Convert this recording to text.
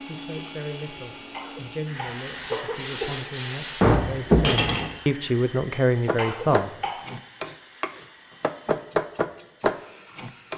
He spoke very little, and Ginger looked as if he were pondering very soon. I believed she would not carry me very far.